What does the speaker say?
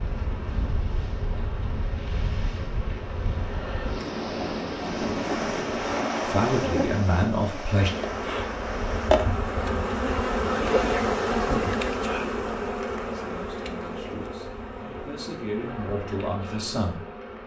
Finally, a man of pleasure. Persevering more towards the sun.